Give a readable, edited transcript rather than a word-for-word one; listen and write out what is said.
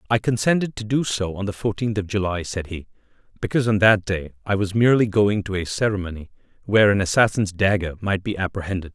"I consented to do so on the 14th of July, said he, because on that day I was merely going to a ceremony where an assassin's dagger might be apprehended.